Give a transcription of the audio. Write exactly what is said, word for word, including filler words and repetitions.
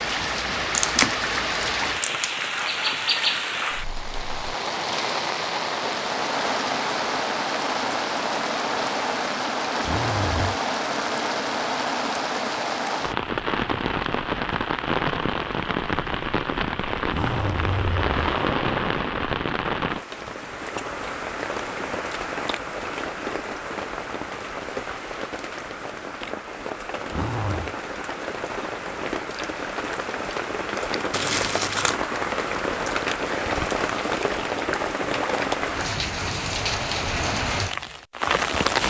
(no speech)